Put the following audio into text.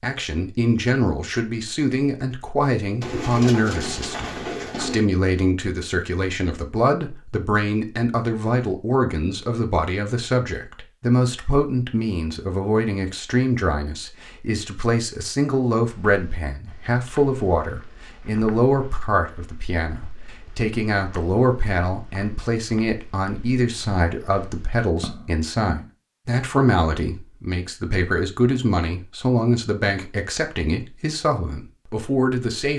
Action in general should be soothing and quieting upon the nervous system, stimulating to the circulation of the blood, the brain, and other vital organs of the body of the subject. The most potent means of avoiding extreme dryness is to place a single loaf bread pan, half full of water, in the lower part of the piano, taking out the lower panel and placing it on either side of the pedals inside. That formality makes the paper as good as money so long as the bank accepting it is solvent. Afford the safe